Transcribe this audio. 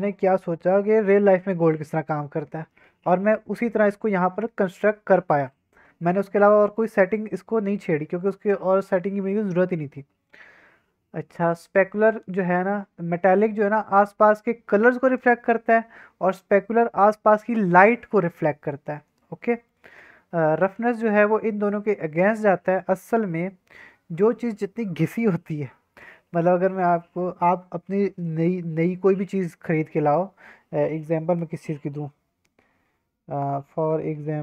मैंने क्या सोचा कि रियल लाइफ में गोल्ड किस तरह काम करता है और मैं उसी तरह इसको यहाँ पर कंस्ट्रक्ट कर पाया। मैंने उसके अलावा और कोई सेटिंग इसको नहीं छेड़ी क्योंकि उसके और सेटिंग की मेरी ज़रूरत ही नहीं थी। अच्छा, स्पेकुलर जो है ना, मेटालिक जो है ना आसपास के कलर्स को रिफ्लेक्ट करता है और स्पेकुलर आसपास की लाइट को रिफ्लेक्ट करता है। ओके, रफनेस जो है वो इन दोनों के अगेंस्ट जाता है। असल में जो चीज़ जितनी घिसी होती है, मतलब अगर मैं आप अपनी नई कोई भी चीज़ ख़रीद के लाओ, एग्जांपल मैं किस चीज़ की दूँ, फॉर एग्जांपल